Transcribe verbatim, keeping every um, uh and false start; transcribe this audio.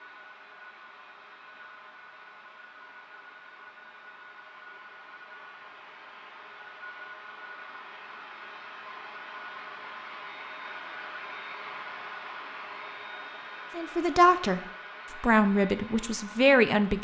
Send for the doctor. Brown Ribbon, which was very unbeguiled.